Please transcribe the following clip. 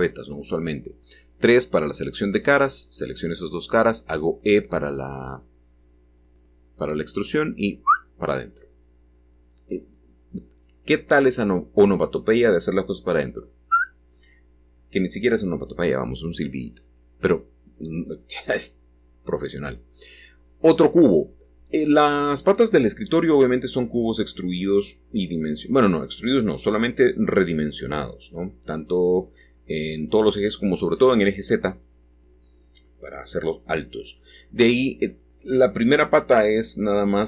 carpetas, ¿no? Usualmente 3 para la selección de caras, selecciono esas 2 caras, hago E para la extrusión y para adentro. ¿Qué tal esa onomatopeya de hacer las cosas para adentro? Que ni siquiera es una onomatopeya, vamos, un silbidito, pero es profesional. Otro cubo. Las patas del escritorio obviamente son cubos extruidos y dimensionados. Bueno, no, extruidos no, solamente redimensionados, ¿no? Tanto en todos los ejes como sobre todo en el eje Z, para hacerlos altos. De ahí, la primera pata es nada más